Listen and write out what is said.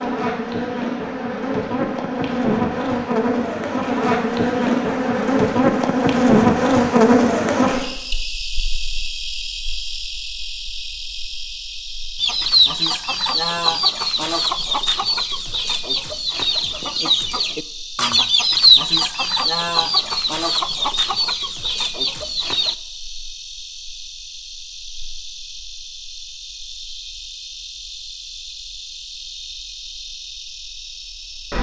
Na manok. Na manok.